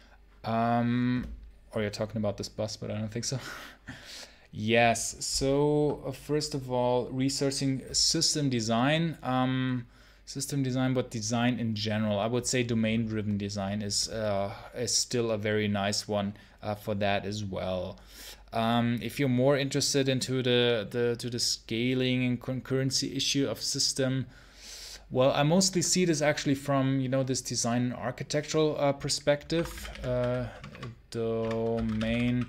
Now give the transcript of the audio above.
Or you're talking about this bus, but I don't think so. Yes, so first of all, researching system design, but design in general. I would say domain-driven design is still a very nice one for that as well. If you're more interested into the scaling and concurrency issue of system, well, I mostly see this actually from, you know, this design and architectural perspective. Domain